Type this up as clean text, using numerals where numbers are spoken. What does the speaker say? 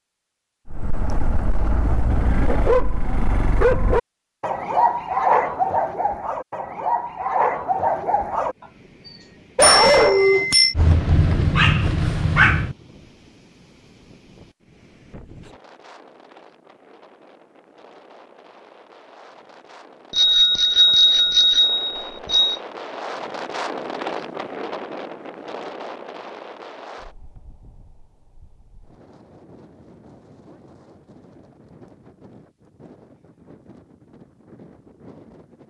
(no speech)